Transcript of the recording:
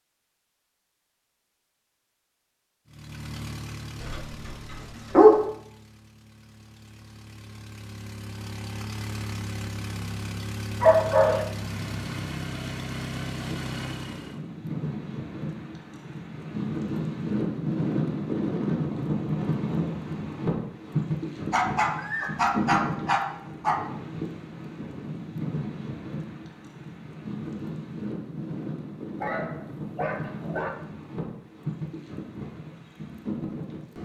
(no speech)